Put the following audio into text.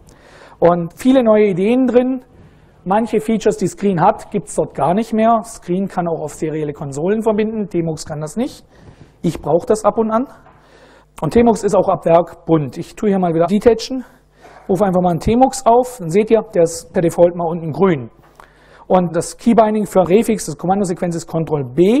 Und viele neue Ideen drin. Manche Features, die Screen hat, gibt es dort gar nicht mehr. Screen kann auch auf serielle Konsolen verbinden, Tmux kann das nicht. Ich brauche das ab und an. Und Tmux ist auch ab Werk bunt. Ich tue hier mal wieder detachen, rufe einfach mal einen Tmux auf, dann seht ihr, der ist per Default mal unten grün. Und das Keybinding für Refix, das Kommandosequenz ist Ctrl-B.